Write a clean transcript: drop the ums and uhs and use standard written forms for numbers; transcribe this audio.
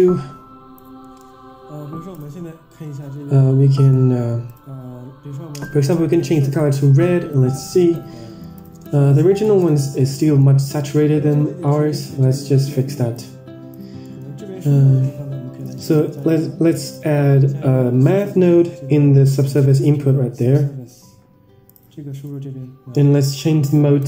we can, for example, we can change the color to red. Let's see. The original one is still much saturated than ours. Let's just fix that. So let's add a math node in the subsurface input right there. And let's change the mode